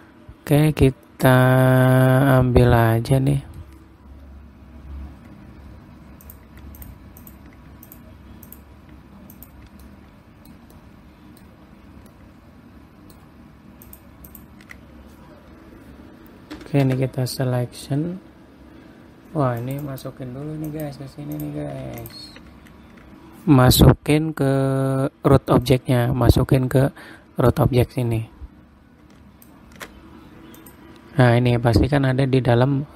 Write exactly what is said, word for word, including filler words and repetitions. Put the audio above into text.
Oke, kita ambil aja nih. Oke, ini kita selection. Wah, ini masukin dulu nih guys ke sini nih guys. Masukin ke root objeknya, masukin ke root objek sini. Nah, ini pasti kan ada di dalam